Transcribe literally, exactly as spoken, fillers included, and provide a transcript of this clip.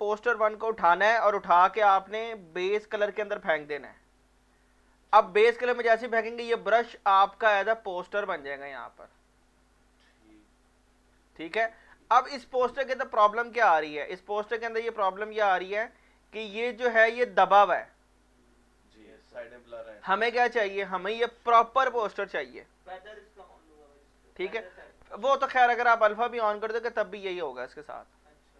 Poster one को उठाना है और उठा के आपने बेस कलर के अंदर फेंक देना है। अब बेस कलर में जैसे फेंकेंगे ये ब्रश आपका एज अ पोस्टर बन जाएगा यहाँ पर, ठीक है। अब इस पोस्टर के अंदर प्रॉब्लम क्या आ रही है, इस पोस्टर के अंदर ये प्रॉब्लम ये आ रही है कि ये जो है ये दबा हुआ है, हमें क्या चाहिए, हमें ये प्रॉपर पोस्टर चाहिए, ठीक है। वो तो खैर अगर आप अल्फा भी ऑन कर दोगे तब भी यही होगा इसके साथ,